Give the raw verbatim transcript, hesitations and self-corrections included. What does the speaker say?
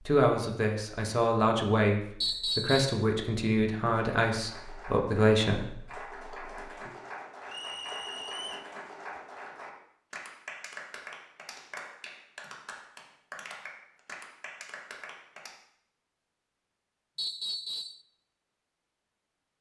Two hours of this, I saw a larger wave, the crest of which continued hard ice up the glacier.